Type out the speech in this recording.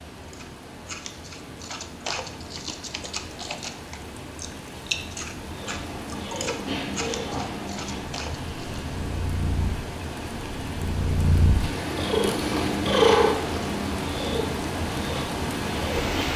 (no speech)